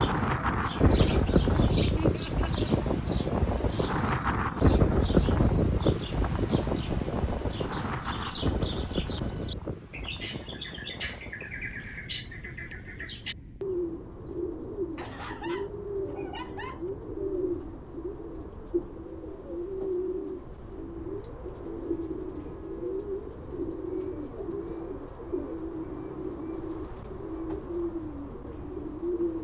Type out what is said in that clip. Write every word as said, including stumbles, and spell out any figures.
(no speech)